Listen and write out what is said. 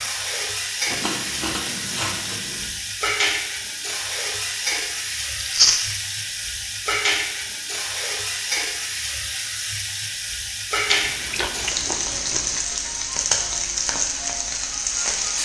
(no speech)